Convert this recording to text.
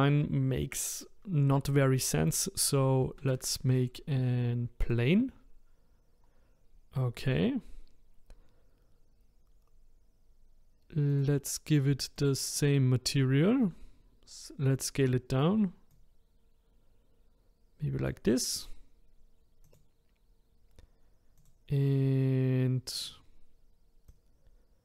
makes not very sense, so let's make a plane. Okay. Let's give it the same material. Let's scale it down. Maybe like this. And